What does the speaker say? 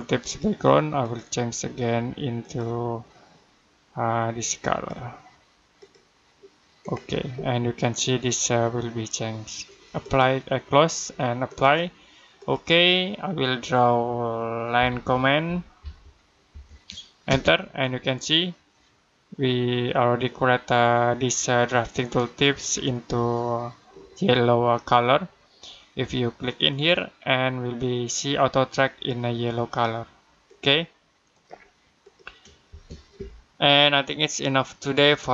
tips background, I will change again into this color. Okay, and you can see this will be changed. Apply, close and apply. Okay, I will draw line command, enter, and you can see we already create this drafting tooltips into yellow color. If you click in here, and will be see auto track in a yellow color. Okay, and I think it's enough today for